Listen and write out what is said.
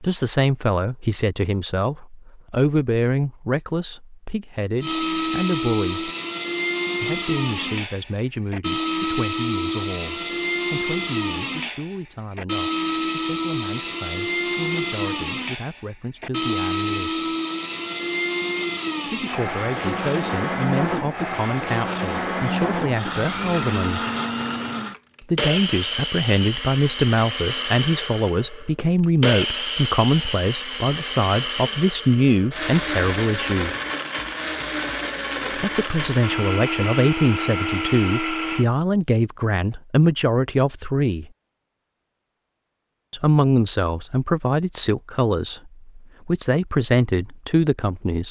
Just the same fellow, he said to himself, overbearing, reckless, pig-headed, and a bully. He had been received as Major Moody for 20 years or more, and 20 years is surely time enough to settle a man's claim to a majority without reference to the army list. City Corporation chose him a member of the Common Council, and shortly after, Alderman. The dangers apprehended by Mr. Malthus and his followers became remote and commonplace by the side of this new and terrible issue. At the presidential election of 1872, the island gave Grant a majority of 3 among themselves and provided silk colours, which they presented to the companies.